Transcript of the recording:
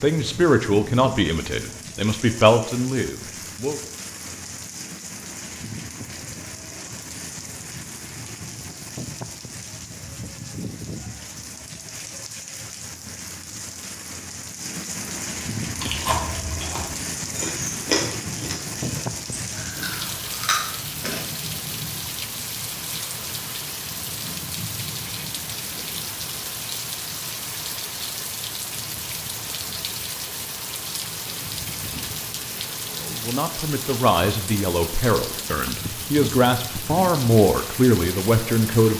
Things spiritual cannot be imitated. They must be felt and lived. Whoa. Will not permit the rise of the Yellow Peril. He has grasped far more clearly the Western code of